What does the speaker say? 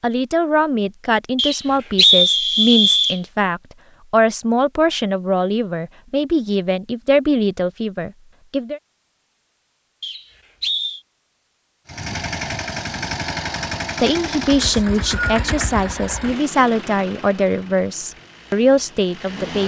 A little raw meat cut into small pieces, minced in fact, or a small portion of raw liver may be given if there be little fever. The inhibition which it exercises may be salutary or the reverse, the real state of the patient.